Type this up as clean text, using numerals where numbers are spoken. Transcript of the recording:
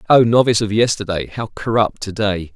O novice of yesterday, how corrupt today!